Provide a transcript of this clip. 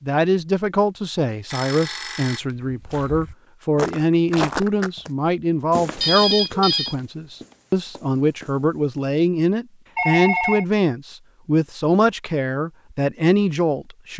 "That is difficult to say, Cyrus," answered the reporter, "for any imprudence might involve terrible consequences on which Herbert was laying it, and to advance with so much care that any jolt